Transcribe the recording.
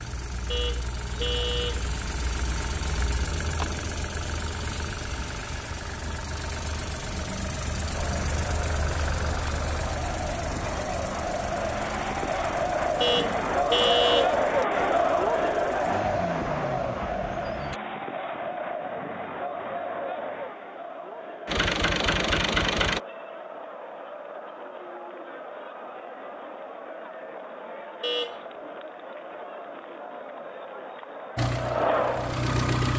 (no speech)